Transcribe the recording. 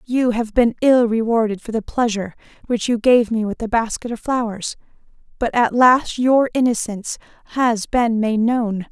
You have been ill rewarded for the pleasure which you gave me with the basket of flowers, but at last your innocence has been made known.